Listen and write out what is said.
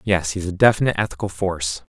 Yes, he's a definite ethical force.